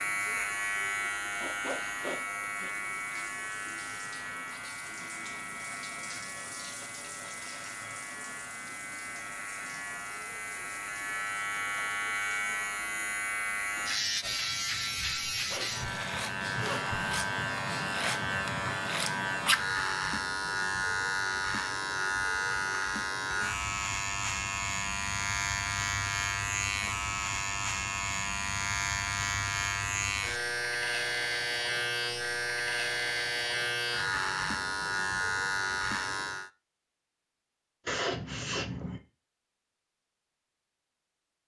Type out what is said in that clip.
(no speech)